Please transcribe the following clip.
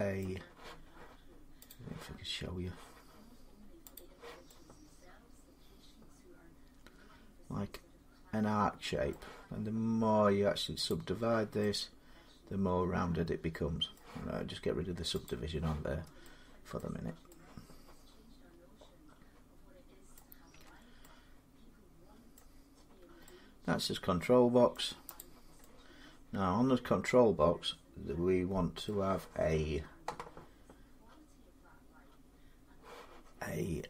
if I can show you, like an arc shape, and the more you actually subdivide this, the more rounded it becomes. Right, just get rid of the subdivision on there for the minute. That's his control box. Now on the control box we want to have a